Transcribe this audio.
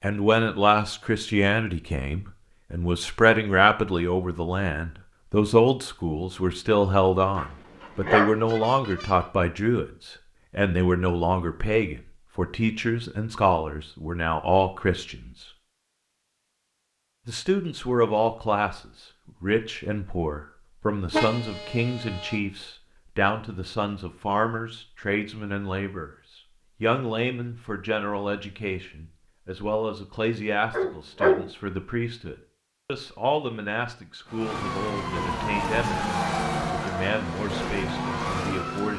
And when at last Christianity came and was spreading rapidly over the land, those old schools were still held on, but they were no longer taught by Druids, and they were no longer pagan, for teachers and scholars were now all Christians. The students were of all classes, rich and poor, from the sons of kings and chiefs down to the sons of farmers, tradesmen, and laborers, young laymen for general education, as well as ecclesiastical students for the priesthood. Thus, all the monastic schools of old that attained eminence to demand more space than could be afforded